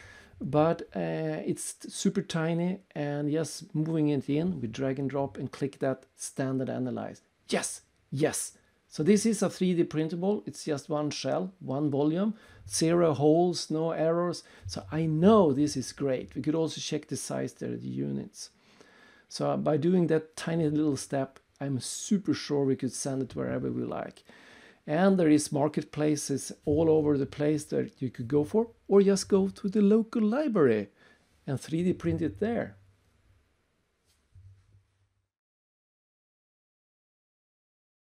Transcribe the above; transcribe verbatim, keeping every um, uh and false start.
but uh, it's super tiny, and just moving it in, we drag and drop and click that standard analyze. Yes, yes. So this is a three D printable. It's just one shell, one volume, zero holes, no errors. So I know this is great. We could also check the size there, the units. So by doing that tiny little step, I'm super sure we could send it wherever we like. And there is marketplaces all over the place that you could go for, or just go to the local library and three D print it there.